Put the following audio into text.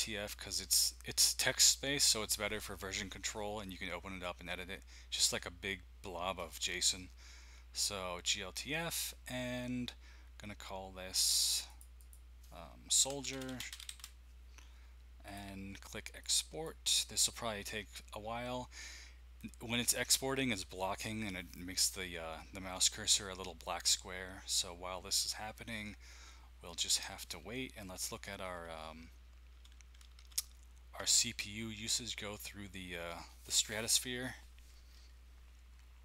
TF because it's text space, so it's better for version control, and you can open it up and edit it just like a big blob of JSON. So gltf, and I'm gonna call this soldier, and click export. This will probably take a while. When it's exporting, it's blocking, and it makes the mouse cursor a little black square. So while this is happening, we'll just have to wait, and let's look at our CPU usage go through the stratosphere.